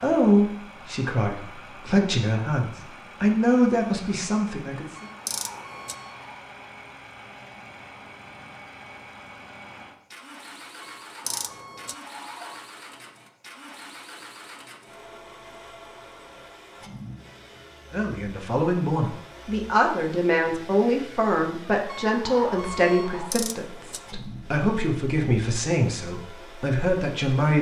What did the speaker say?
"Oh," she cried, clenching her hands. "I know there must be something I can see." Early in the following morning, the other demands only firm but gentle and steady persistence. "I hope you'll forgive me for saying so. I've heard that you're married